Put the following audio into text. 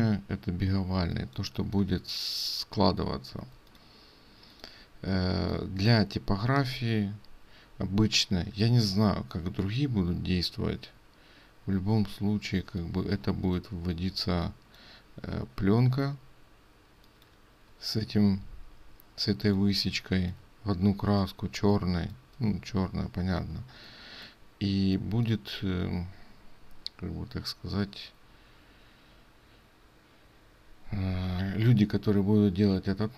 Это беговальный, то, что будет складываться. Для типографии обычно, я не знаю, как другие будут действовать. В любом случае, как бы это будет вводиться пленка с этой высечкой в одну краску, черной, черная, понятно. И будет, как бы так сказать, люди, которые будут делать этот